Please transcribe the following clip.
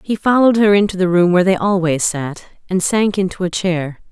He followed her into the room where they always sat and sank into a chair.